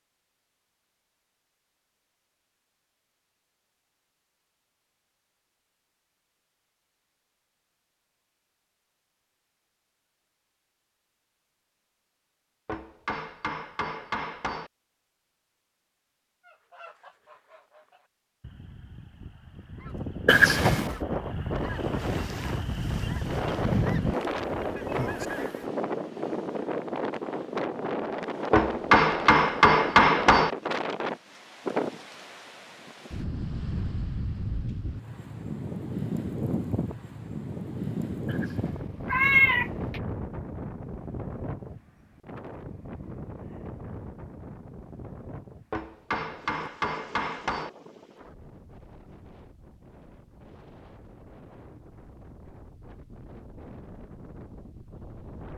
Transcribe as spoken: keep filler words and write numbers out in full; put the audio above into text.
(no speech)